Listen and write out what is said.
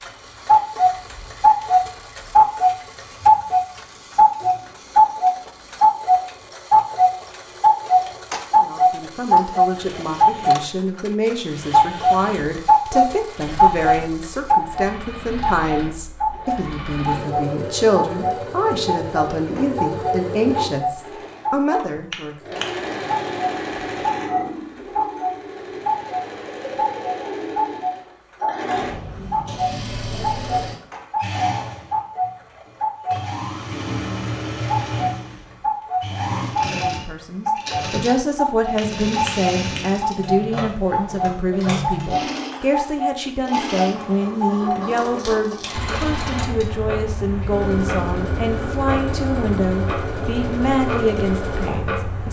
Often from intelligent modification of the measures is required to fit them to varying circumstances and times. If you had been disobedient children, I should have felt uneasy and anxious. A mother, for example, persons, the justice of what has been said as to the duty and importance of improving these people. Scarcely had she done so when the yellow bird burst into a joyous and golden song, and flying to a window, beat madly against the panes.